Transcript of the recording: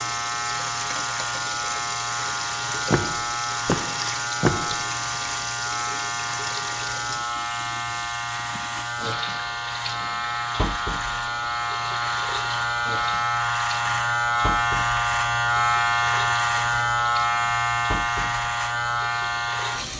(no speech)